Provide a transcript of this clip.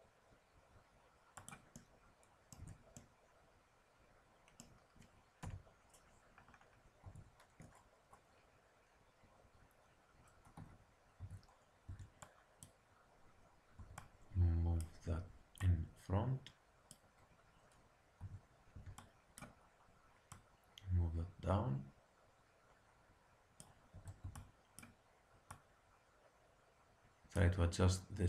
Move that in front, move that down, try to adjust the